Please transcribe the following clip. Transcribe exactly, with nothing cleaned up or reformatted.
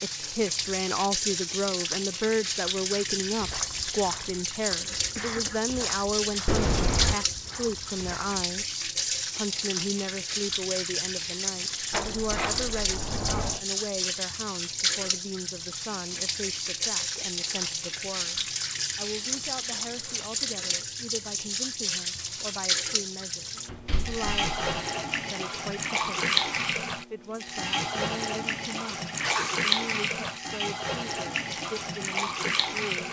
Its hiss ran all through the grove, and the birds that were wakening up squawked in terror. But it was then the hour when huntsmen cast sleep from their eyes. Huntsmen who never sleep away the end of the night, but who are ever ready to be up and away with their hounds before the beams of the sun efface the track and the scent of the quarry. I will root out the heresy altogether, either by convincing her or by extreme measures. Elias said it quite sufficient. It was perhaps even a little too much. The newly cut spray of paper dipped in the mystic blue